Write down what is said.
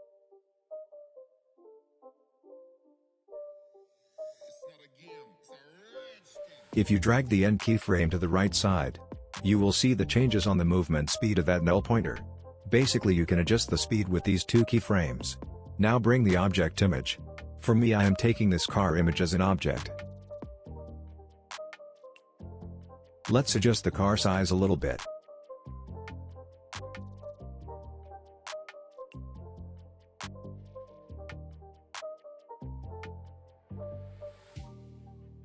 If you drag the N keyframe to the right side, you will see the changes on the movement speed of that null pointer. Basically you can adjust the speed with these two keyframes. Now bring the object image. For me, I am taking this car image as an object. Let's adjust the car size a little bit.